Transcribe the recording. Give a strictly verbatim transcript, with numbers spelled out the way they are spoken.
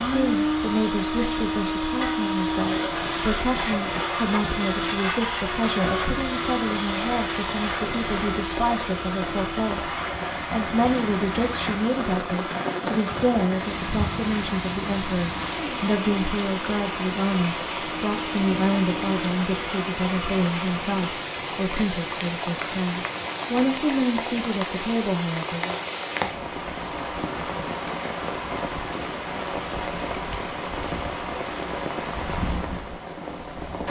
Soon the neighbors whispered their surprise among themselves, for Tuthmay had not been able to resist the pleasure of putting a feather in her hair for some of the people who despised her for her poor clothes, and many were the jokes she made about them. It is there that the proclamations of the emperor and of the imperial guards of his army, brought from the island of Elba and dictated by Napoleon himself, were printed for the first time. One of the men seated at the table, however,